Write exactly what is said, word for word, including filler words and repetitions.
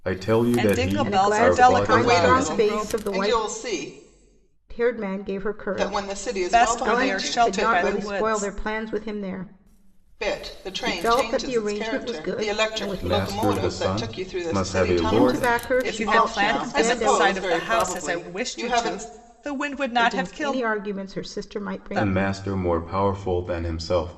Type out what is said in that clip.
I tell you and that think he about our delicate way on the face of the white you'll see haired man gave her courage. That when the city is best well when they are sheltered by the woods. Spoil their plans with him there. Bit, the train changes the its character. Good, the electric locomotives that took you through the city tunnels. If you had planned to visit the side of the house as I wished you, you to, the wind would not have killed any arguments her sister might bring. A master more powerful than himself.